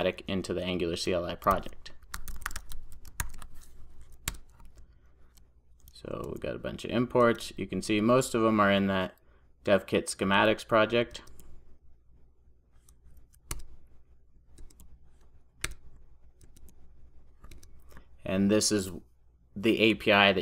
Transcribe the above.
into the Angular CLI project. So we've got a bunch of imports. You can see most of them are in that DevKit schematics project. And this is the API that